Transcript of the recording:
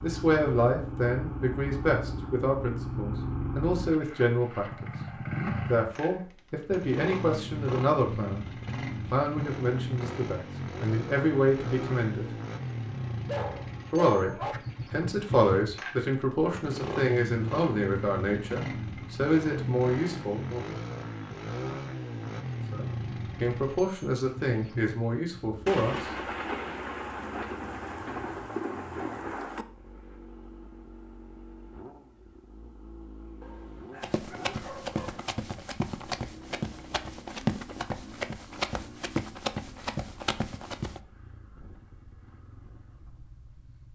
This way of life, then, agrees best with our principles, and also with general practice. Therefore, if there be any question of another plan, the plan we have mentioned is the best, and in every way to be commended. Corollary. Hence it follows, that in proportion as a thing is in harmony with our nature, so is it more useful in proportion as a thing is more useful for us,